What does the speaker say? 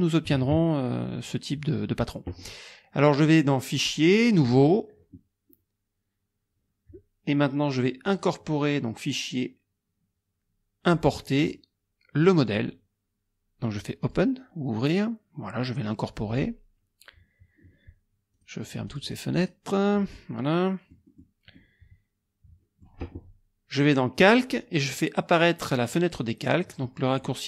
nous obtiendrons ce type de patron. Alors je vais dans Fichier, Nouveau, et maintenant je vais incorporer, donc Fichier, Importer, le modèle. Donc je fais Open, Ouvrir, voilà, je vais l'incorporer. Je ferme toutes ces fenêtres, voilà. Je vais dans Calque, et je fais apparaître la fenêtre des calques, donc le raccourci